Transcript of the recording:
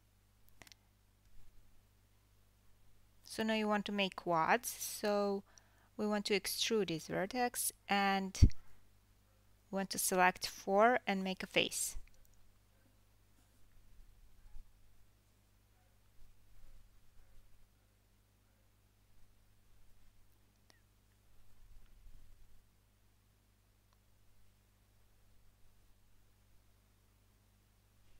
So now you want to make quads. So we want to extrude this vertex and we want to select 4 and make a face.